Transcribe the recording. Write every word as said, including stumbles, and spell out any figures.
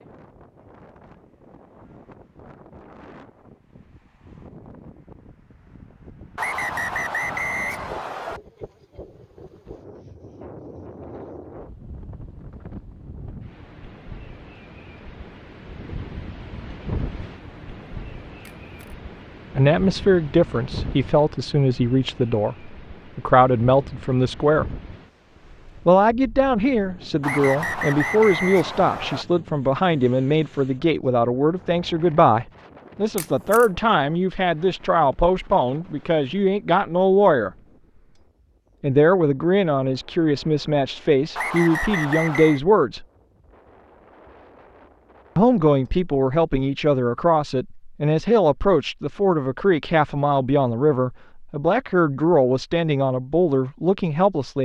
An atmospheric difference he felt as soon as he reached the door. The crowd had melted from the square. "Well, I get down here," said the girl, and before his mule stopped, she slid from behind him and made for the gate without a word of thanks or goodbye. "This is the third time you've had this trial postponed because you ain't got no lawyer." And there, with a grin on his curious mismatched face, he repeated young Dave's words. Homegoing people were helping each other across it, and as Hale approached the ford of a creek half a mile beyond the river, a black-haired girl was standing on a boulder looking helplessly